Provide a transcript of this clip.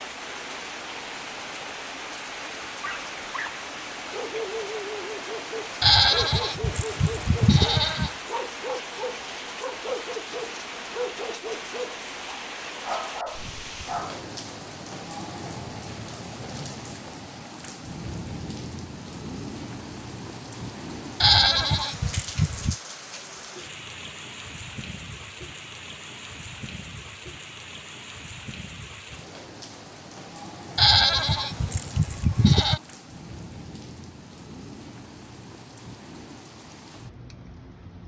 (no speech)